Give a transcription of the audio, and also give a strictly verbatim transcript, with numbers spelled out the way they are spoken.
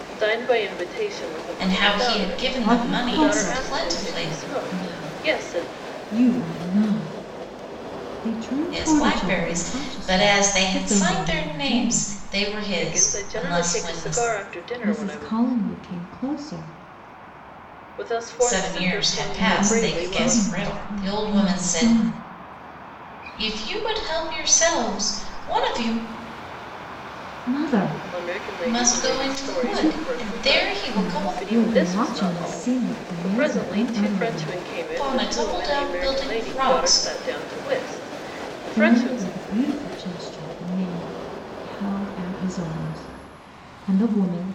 Signed by invitation with a and how he had given them money so plentifully. Yes, and you know. Yes, blackberries. But as they had signed their names, they were his. I unless take when a cigar after dinner Missus when I Collingwood came closer. With us four Seven years had passed, they could guess a riddle. The old woman said, "If you would help yourselves, one of you Mother, must go into the wood, and there he will come up." But even this was not all. Presently, two Frenchmen came in, and a tumble down building lady daughter sat down to whist. The Frenchman was a beautiful gesture the man held out his arms, and the woman